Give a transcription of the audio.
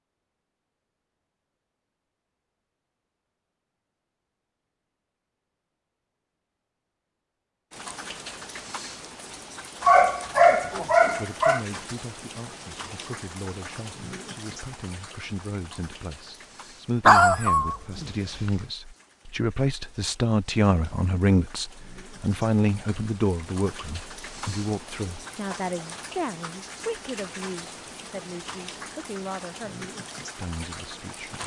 With a promenade beat off the arches of the crooked Lord of Charlton, she was patting her cushioned robes into place, smoothing her hair with fastidious fingers. She replaced the starred tiara on her ringlets, and finally opened the door of the workroom, and we walked through. Now that is very wicked of you, said Lucy, looking rather hurt. The stones of the street.